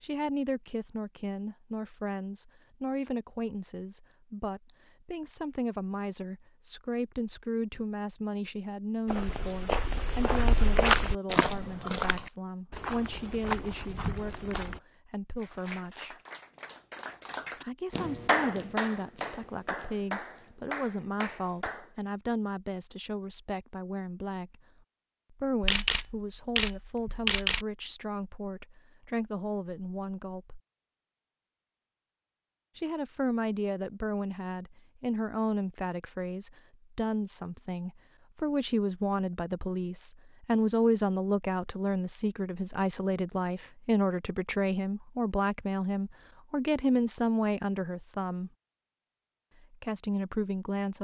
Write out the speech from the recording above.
She had neither kith nor kin, nor friends, nor even acquaintances, but, being something of a miser, scraped and screwed to amass money she had no need for, and dwelt in a wretched little apartment in the back slum, whence she daily issued to work little and pilfer much. I guess I'm sorry that Vrain got stuck like a pig, but it wasn't my fault, and I've done my best to show respect by wearing black. Berwin, who was holding a full tumbler of rich, strong port, drank the whole of it in one gulp. She had a firm idea that Berwin had, in her own emphatic phrase, done something, for which he was wanted by the police, and was always on the lookout to learn the secret of his isolated life, in order to betray him, or blackmail him, or get him in some way under her thumb. Casting an approving glance